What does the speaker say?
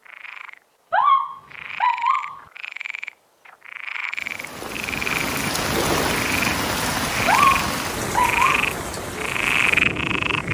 (no speech)